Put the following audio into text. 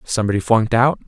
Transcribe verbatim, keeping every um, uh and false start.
Somebody flunked out?